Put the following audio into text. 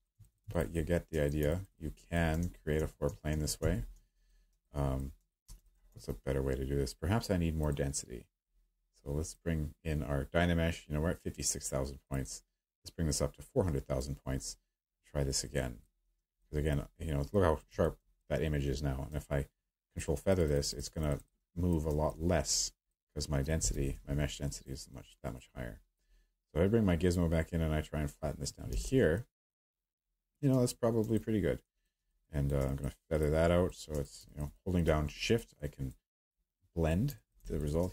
but you get the idea. You can create a floor plane this way. What's a better way to do this? Perhaps I need more density. So let's bring in our Dynamesh. You know, we're at 56,000 points. Let's bring this up to 400,000 points. Try this again. Because again, you know, look how sharp that image is now. And if I control feather this, it's going to move a lot less because my density, my mesh density is that much higher. So I bring my gizmo back in and I try and flatten this down to here. You know, that's probably pretty good. And I'm going to feather that out. So it's, you know, holding down Shift, I can blend the result